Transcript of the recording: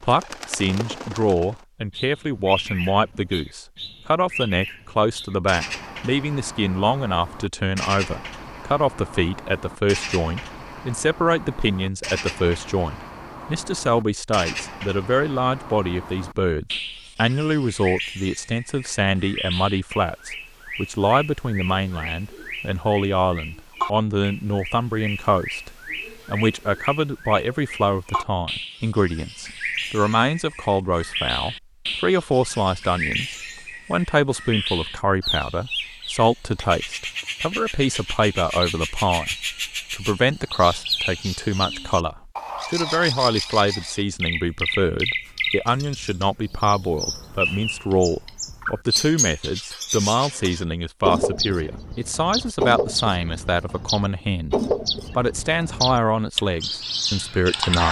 Pluck, singe, draw, and carefully wash and wipe the goose. Cut off the neck close to the back, leaving the skin long enough to turn over. Cut off the feet at the first joint, then separate the pinions at the first joint. Mr. Selby states that a very large body of these birds annually resort to the extensive sandy and muddy flats which lie between the mainland and Holy Island on the Northumbrian coast, and which are covered by every flow of the time. Ingredients: the remains of cold roast fowl, 3 or 4 sliced onions, 1 tablespoonful of curry powder, salt to taste. Cover a piece of paper over the pie to prevent the crust taking too much colour. Should a very highly flavoured seasoning be preferred, the onions should not be parboiled but minced raw. Of the two methods, the mild seasoning is far superior. Its size is about the same as that of a common hen, but it stands higher on its legs than spirit to know.